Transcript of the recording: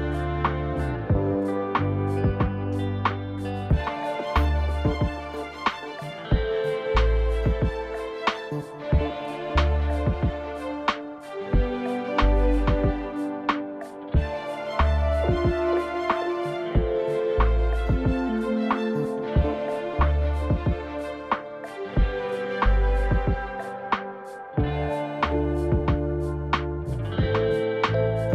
(no speech)